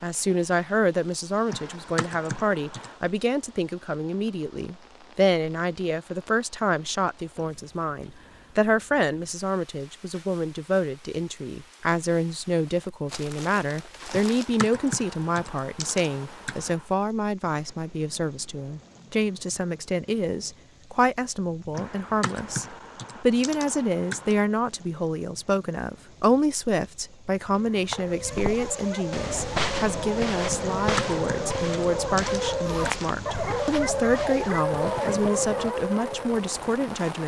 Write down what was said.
As soon as I heard that Mrs. Armitage was going to have a party, I began to think of coming immediately. Then an idea for the first time shot through Florence's mind, that her friend, Mrs. Armitage, was a woman devoted to intrigue. As there is no difficulty in the matter, there need be no conceit on my part in saying that so far my advice might be of service to her. James, to some extent, is quite estimable and harmless. But even as it is, they are not to be wholly ill spoken of. Only Swift, by combination of experience and genius, has given us live lords in Lord Sparkish and Lord Smart. Fielding's third great novel has been the subject of much more discordant judgment